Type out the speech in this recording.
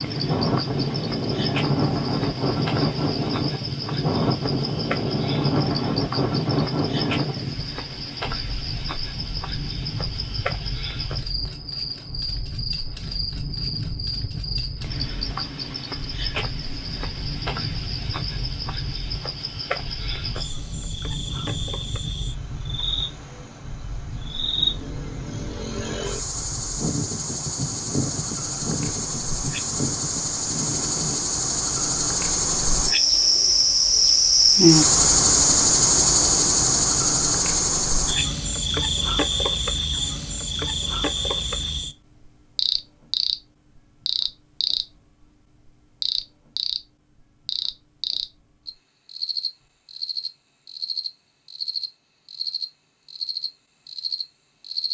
(no speech)